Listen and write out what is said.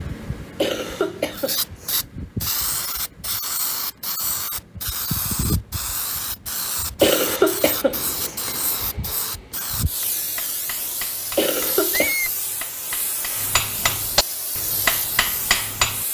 (no speech)